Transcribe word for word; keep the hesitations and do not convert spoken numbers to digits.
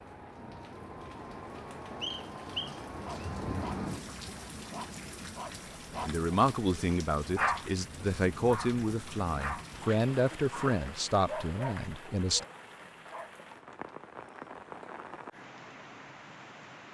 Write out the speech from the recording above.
The remarkable thing about it is that I caught him with a fly. Friend after friend stopped him and in a